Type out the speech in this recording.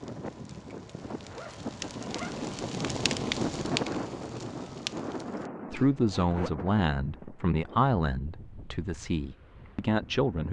Through the zones of land, from the island to the sea. Begat children